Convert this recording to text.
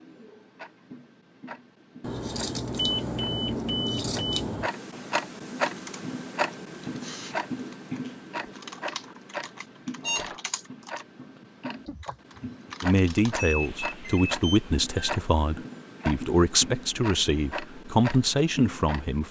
Mere details to which the witness testified, or expects to receive compensation from him